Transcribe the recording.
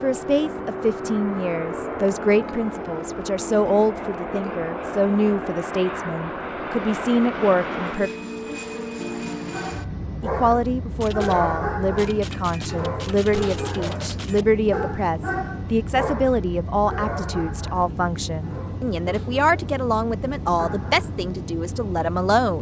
For a space of 15 years, those great principles, which are so old for the thinker, so new for the statesman, could be seen at work in perfect equality before the law, liberty of conscience, liberty of speech, liberty of the press, the accessibility of all aptitudes to all function. That if we are to get along with them at all, the best thing to do is to let them alone.